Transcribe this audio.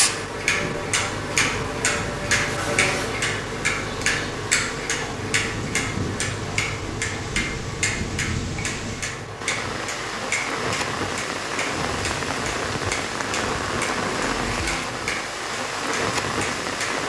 (no speech)